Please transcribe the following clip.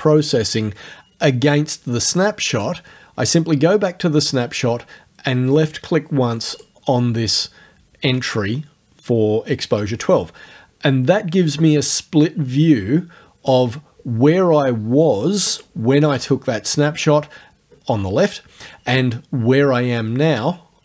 processing against the snapshot, I simply go back to the snapshot and left click once on this entry for exposure 12. And that gives me a split view of where I was when I took that snapshot on the left and where I am now